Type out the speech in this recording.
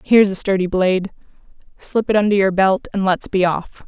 Here's a sturdy blade. Slip it under your belt and let's be off.